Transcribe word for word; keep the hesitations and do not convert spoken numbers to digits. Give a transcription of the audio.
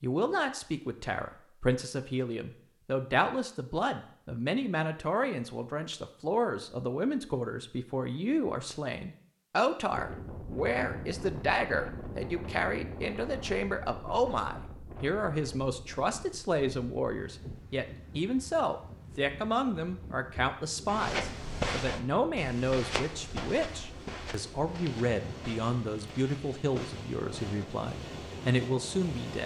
You will not speak with Tara, Princess of Helium, though doubtless the blood of many Manatorians will drench the floors of the women's quarters before you are slain. Otar, where is the dagger that you carried into the chamber of Omai? Here are his most trusted slaves and warriors, yet even so, thick among them are countless spies, so that no man knows which be which. It is already red beyond those beautiful hills of yours, he replied, and it will soon be dead.